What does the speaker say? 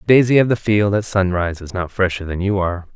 Daisy of the field at sunrise is not fresher than you are.